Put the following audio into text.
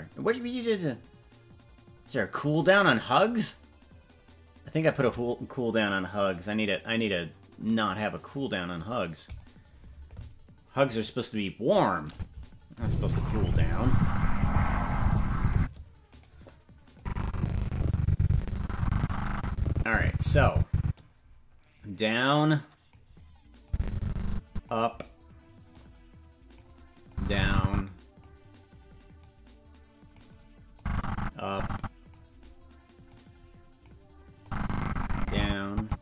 What do you do? Is there a cooldown on hugs? I think I put a cooldown on hugs. I need to not have a cooldown on hugs. Hugs are supposed to be warm. Not supposed to cool down. Alright, so. Down. Up. Down. Up. Down.